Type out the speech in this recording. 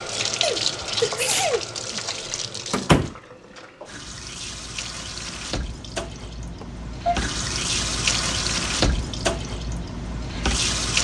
(no speech)